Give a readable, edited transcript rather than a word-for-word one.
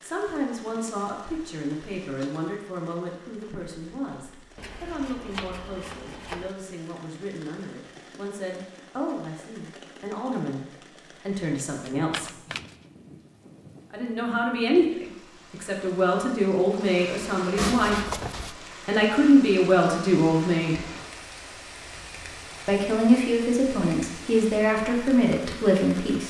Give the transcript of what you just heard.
Sometimes one saw a picture in the paper and wondered for a moment who the person was. But on looking more closely and noticing what was written under it, one said, "Oh, I see, an alderman," and turned to something else. I didn't know how to be anything except a well-to-do old maid or somebody's wife. And I couldn't be a well-to-do old maid. By killing a few of his opponents, he is thereafter permitted to live in peace.